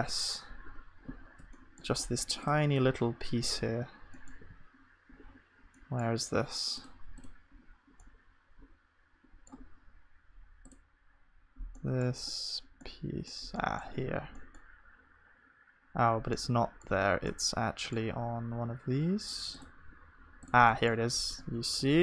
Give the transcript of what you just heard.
Yes. Just this tiny little piece here. Where is this? This piece. Ah, here. Oh, but it's not there. It's actually on one of these. Ah, here it is. You see?